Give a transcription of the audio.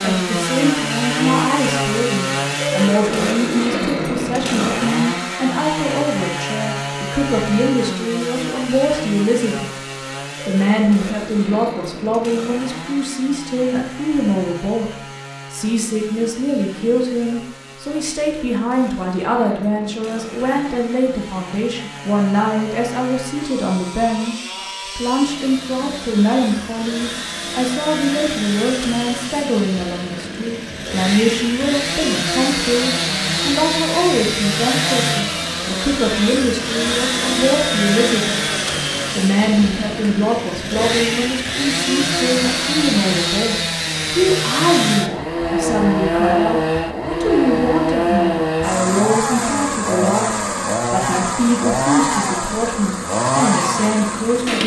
At the same time, my eyes glowed. A more brilliant took possession of me, and I fell over a chair. The cook of the industry was unworthy Elizabeth. The man whom Captain Blood was flogging when his crew seized him and threw him overboard. Seasickness nearly killed him, so he stayed behind while the other adventurers went and laid the foundation. One night, as I was seated on the bench, plunged in frightful melancholy, I saw the little workman staggering along the street. My mission would have been accomplished, and I had always been comforted. The cook of the industry was unworthy Elizabeth. The man whom Captain Blood was flogging when his crew seized him and threw him overboard. "Who are you?" I suddenly cried out. "What do you want of me?" I arose and tried to go out, but my feet refused to support me, and the sand close to